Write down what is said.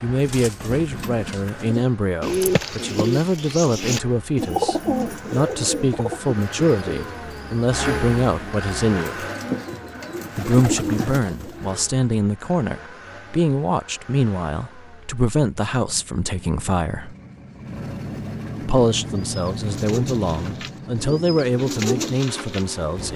You may be a great writer in embryo, but you will never develop into a fetus, not to speak of full maturity, unless you bring out what is in you. The broom should be burned while standing in the corner, being watched, meanwhile, to prevent the house from taking fire. Polished themselves as they went along, until they were able to make names for themselves